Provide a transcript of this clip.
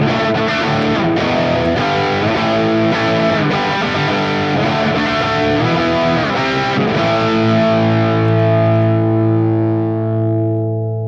(no speech)